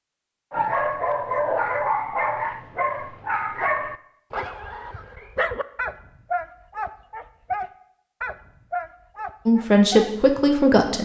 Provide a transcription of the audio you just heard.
Friendship quickly forgotten.